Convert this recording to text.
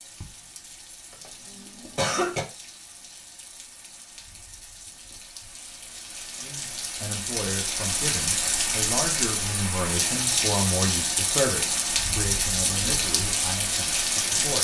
An employer is from given a larger remuneration for a more useful service, creation of a misery I attempt to support.